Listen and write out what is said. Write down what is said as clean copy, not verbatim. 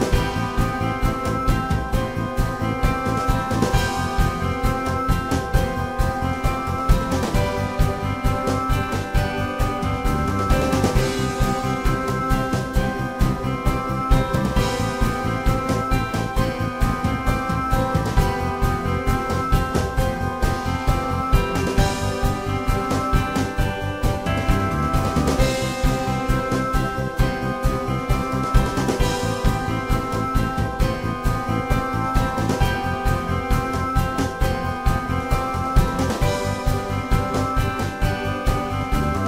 (no speech)